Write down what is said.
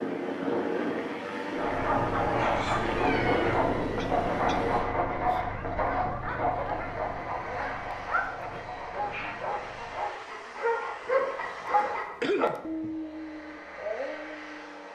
(no speech)